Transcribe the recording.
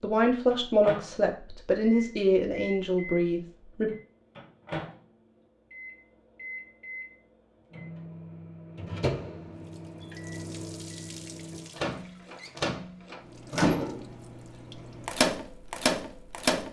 The wine-flushed monarch slept, but in his ear an angel breathed.